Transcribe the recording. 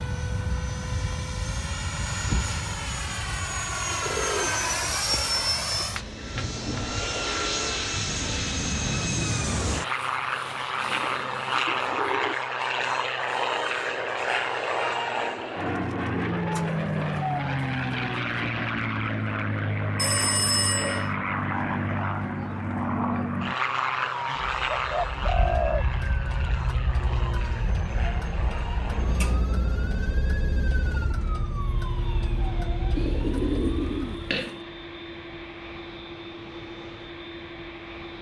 (no speech)